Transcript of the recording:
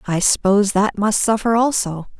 I suppose that must suffer also.